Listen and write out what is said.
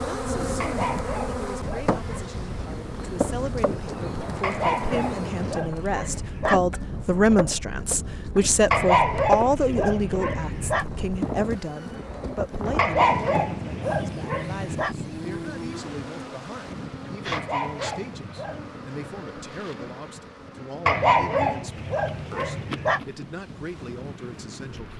great opposition to a celebrated paper put forth by Pym and Hampden and the rest, called The Remonstrance, which set forth all the illegal acts the king had ever done, but politely his bad advisers. They are not easily left behind, even after long stages, and they form a terrible obstacle to all It did not greatly alter its essential